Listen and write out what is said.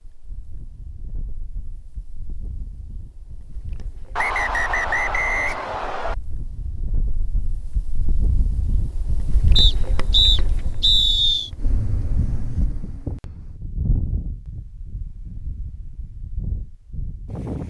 (no speech)